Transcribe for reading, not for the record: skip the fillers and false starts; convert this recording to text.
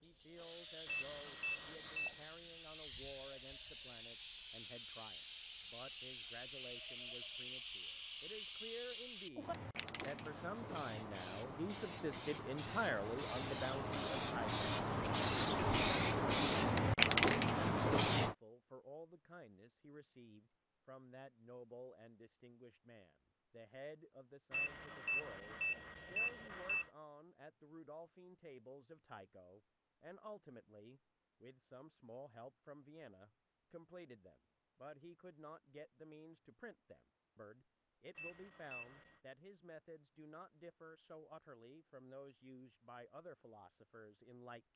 He feels as though he had been carrying on a war against the planet and had triumphed. But his gratulation was premature. It is clear, indeed, that for some time now he subsisted entirely on the bounty of Typhon. For all the kindness he received from that noble and distinguished man, the head of the scientific world, still he worked on at the Rudolphine tables of Tycho, and ultimately, with some small help from Vienna, completed them. But he could not get the means to print them. It will be found that his methods do not differ so utterly from those used by other philosophers in like